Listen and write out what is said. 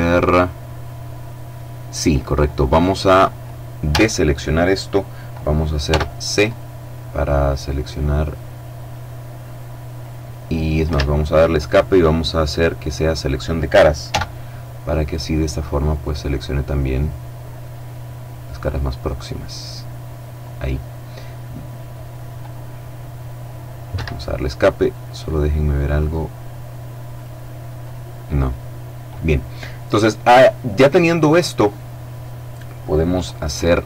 Sí, correcto. Vamos a deseleccionar esto. Vamos a hacer C para seleccionar. Y es más, vamos a darle escape y vamos a hacer que sea selección de caras, para que así de esta forma pues seleccione también las caras más próximas. Ahí. Vamos a darle escape. Solo déjenme ver algo. No. Bien. Entonces, ya teniendo esto, podemos hacer